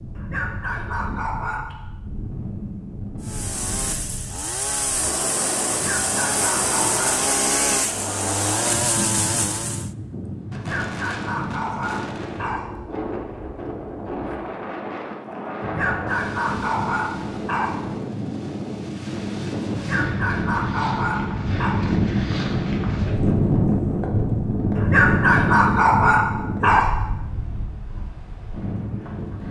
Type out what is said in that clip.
(no speech)